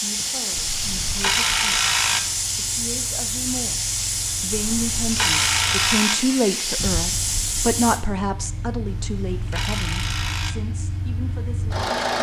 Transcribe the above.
Nicole, the tears of remorse, vain repentance that came too late for earth, but not perhaps utterly too late for heaven, since even for this life